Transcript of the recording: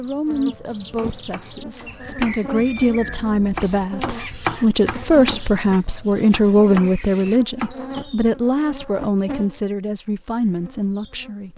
The Romans of both sexes spent a great deal of time at the baths, which at first perhaps were interwoven with their religion, but at last were only considered as refinements and luxury.